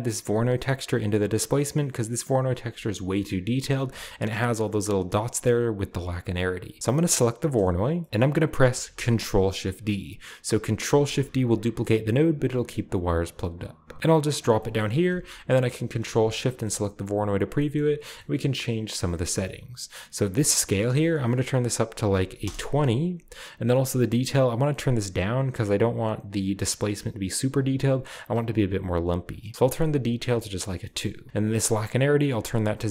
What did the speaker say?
this Voronoi texture into the displacement because this Voronoi texture is way too detailed and it has all those little dots there with the lacularity. So I'm going to select the Voronoi and I'm going to press Ctrl-Shift-D. So Ctrl-Shift-D will duplicate the node, but it'll keep the wires plugged up. And I'll just drop it down here, and then I can Ctrl-Shift and select the Voronoi to preview it. We can change some of the settings. So this scale here, I'm going to turn this up to like a 20, and then also the detail, I want to turn this down because I don't want the displacement to be super detailed. I want it to be a bit more lumpy. So I'll turn the detail to just like a 2. And this lacularity, I'll turn that to